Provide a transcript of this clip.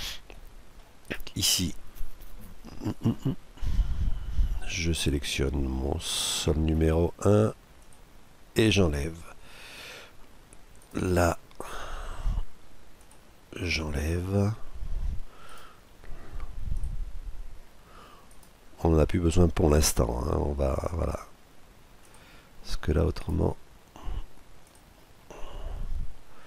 Ici, je sélectionne mon sol numéro 1 et j'enlève. Là, j'enlève. On n'en a plus besoin pour l'instant, hein. On va, voilà. Parce que là, autrement...